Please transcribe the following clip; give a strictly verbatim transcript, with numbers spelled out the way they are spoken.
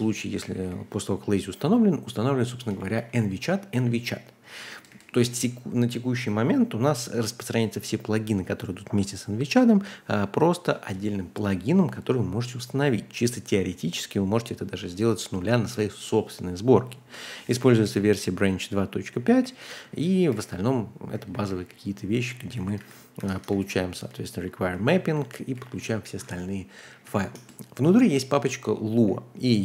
В случае, если после того, как Lazy установлен, устанавливает, собственно говоря, NVChat, NVChat. То есть на текущий момент у нас распространяются все плагины, которые идут вместе с NVChat, просто отдельным плагином, который вы можете установить. Чисто теоретически вы можете это даже сделать с нуля на своей собственной сборке. Используется версия Branch два точка пять, и в остальном это базовые какие-то вещи, где мы получаем, соответственно, require mapping и подключаем все остальные файлы. Внутри есть папочка Lua, и